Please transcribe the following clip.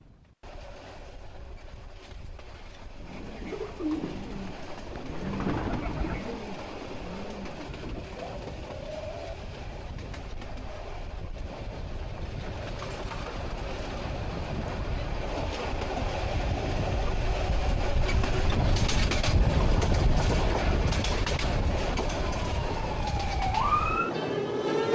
(no speech)